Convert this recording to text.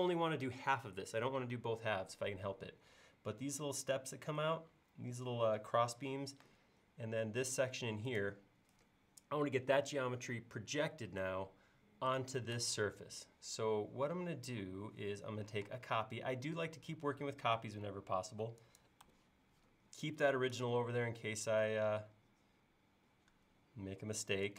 only want to do half of this. I don't want to do both halves if I can help it. But these little steps that come out, these little cross beams, and then this section in here, I want to get that geometry projected now onto this surface. So what I'm going to do is I'm going to take a copy. I do like to keep working with copies whenever possible. Keep that original over there in case I make a mistake.